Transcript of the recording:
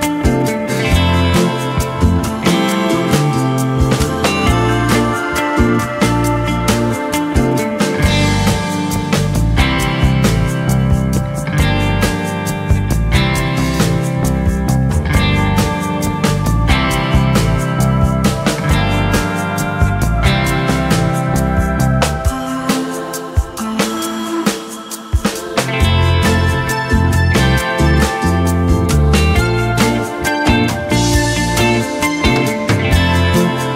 (no speech)